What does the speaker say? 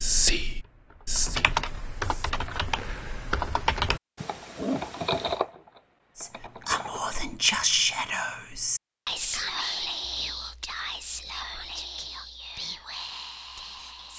C. Are more than just shadows. Suddenly you will die slowly. Beware.